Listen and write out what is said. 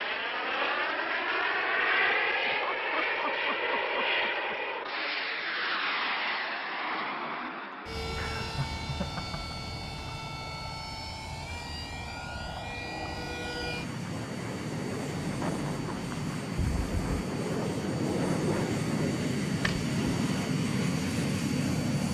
(no speech)